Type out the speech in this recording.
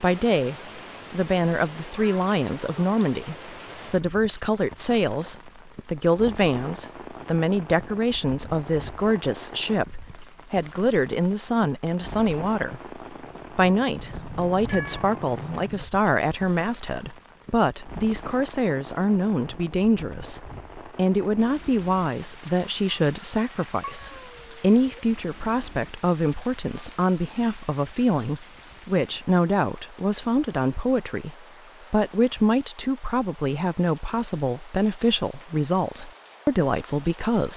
By day, the banner of the 3 Lions of Normandy, the diverse colored sails, the gilded vans, the many decorations of this gorgeous ship, had glittered in the sun and sunny water. By night, a light had sparkled like a star at her masthead. But these corsairs are known to be dangerous, and it would not be wise that she should sacrifice any future prospect of importance on behalf of a feeling which, no doubt, was founded on poetry, but which might too probably have no possible beneficial result. More delightful because